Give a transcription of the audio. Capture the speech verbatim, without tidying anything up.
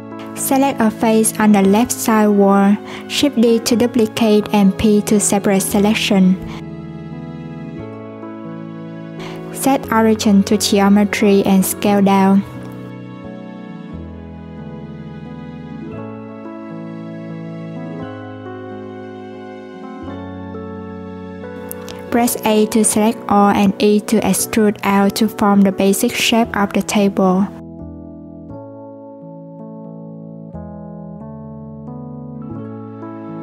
Select a face on the left side wall, Shift D to duplicate and P to separate selection. Set origin to geometry and scale down. Press A to select all and E to extrude out to form the basic shape of the table.